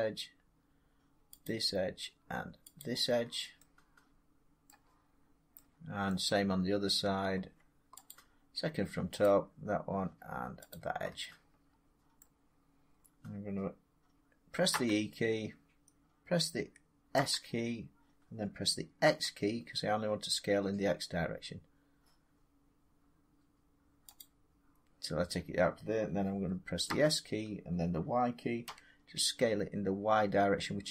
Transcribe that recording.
edge, and this edge, and same on the other side, second from top, that one and that edge. I'm going to press the E key, press the S key, and then press the X key because I only want to scale in the X direction. So I take it out to there, and then I'm going to press the S key and then the Y key to scale it in the Y direction, which